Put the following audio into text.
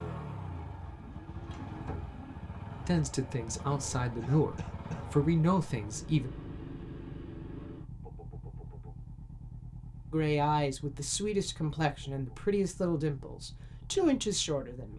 Tends to things outside the Nur, for we know things even. Gray eyes with the sweetest complexion and the prettiest little dimples, 2 inches shorter than me.